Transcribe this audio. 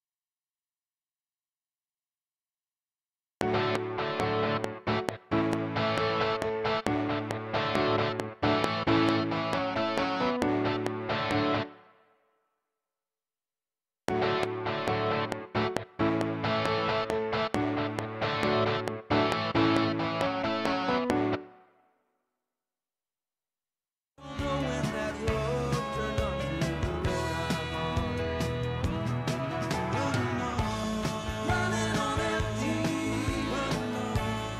(no speech)